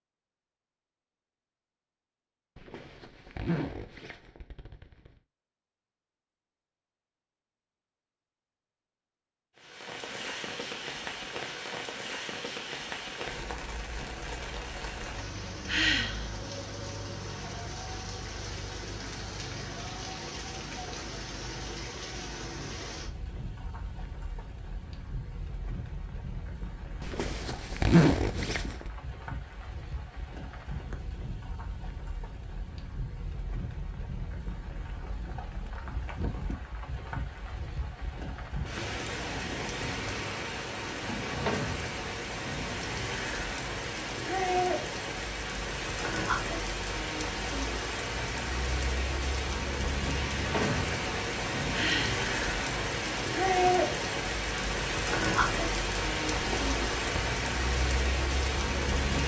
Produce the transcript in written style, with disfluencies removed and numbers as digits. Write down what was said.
(no speech)